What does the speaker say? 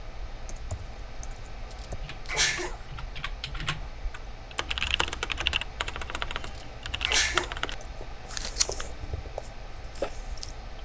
(no speech)